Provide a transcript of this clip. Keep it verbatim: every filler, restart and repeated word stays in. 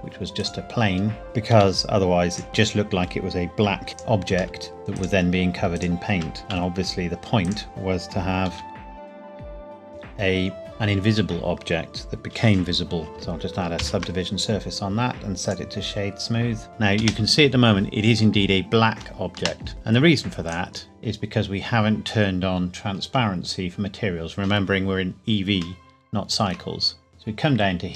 which was just a plane, because otherwise it just looked like it was a black object that was then being covered in paint. And obviously the point was to have a an invisible object that became visible. So I'll just add a subdivision surface on that and set it to shade smooth. Now you can see at the moment it is indeed a black object, and the reason for that is because we haven't turned on transparency for materials, remembering we're in E V, not cycles. So we come down to